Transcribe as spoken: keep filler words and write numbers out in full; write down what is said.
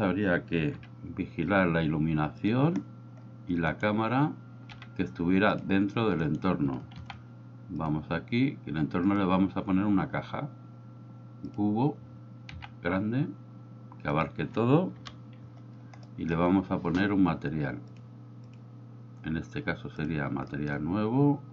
Habría que vigilar la iluminación y la cámara que estuviera dentro del entorno. Vamos aquí, en el entorno le vamos a poner una caja, un cubo grande que abarque todo, y le vamos a poner un material. En este caso sería material nuevo.